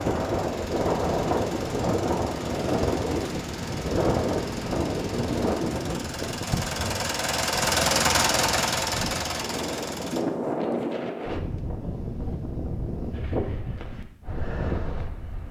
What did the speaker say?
(no speech)